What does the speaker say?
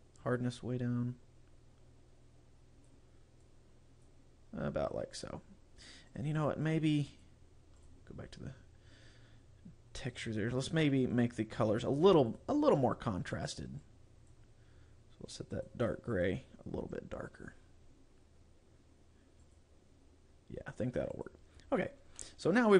Hardness way down. About like so. And you know what, maybe go back to the textures there. Let's maybe make the colors a little more contrasted. So we'll set that dark gray a little bit darker. Yeah, I think that'll work. Okay, so now we've